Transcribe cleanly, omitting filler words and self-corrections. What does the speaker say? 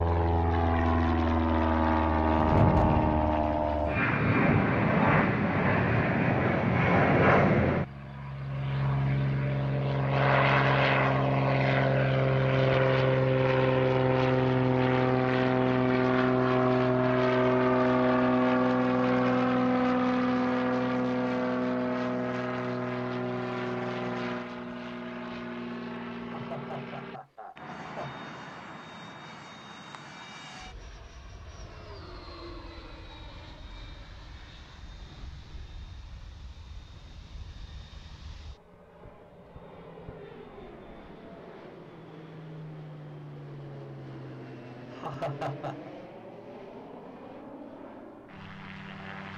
(no speech)